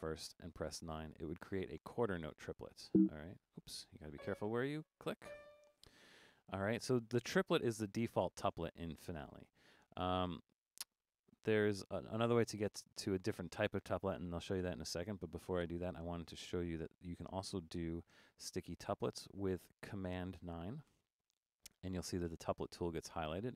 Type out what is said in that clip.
first and press 9, it would create a quarter note triplet. All right. Oops, you gotta be careful where you click. All right, so the triplet is the default tuplet in Finale. There's another way to get to a different type of tuplet, and I'll show you that in a second. But before I do that, I wanted to show you that you can also do sticky tuplets with Command 9. And you'll see that the tuplet tool gets highlighted.